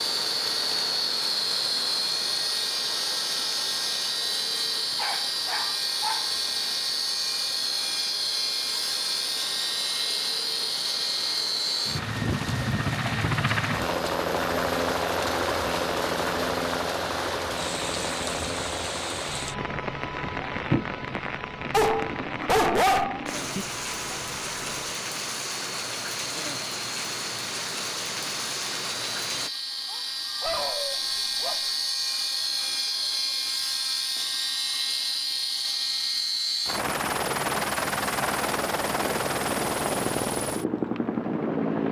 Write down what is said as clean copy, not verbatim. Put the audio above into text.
(no speech)